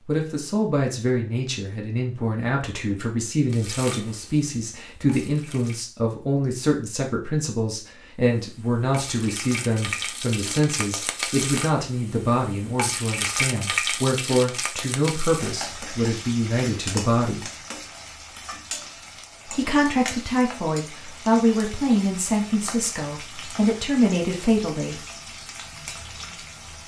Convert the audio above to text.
But if the soul by its very nature had an inborn aptitude for receiving intelligible species through the influence of only certain separate principles, and were not to receive them from the senses, it would not need the body in order to understand, wherefore to no purpose would it be united to the body. He contracted typhoid while we were playing in San Francisco, and it terminated fatally.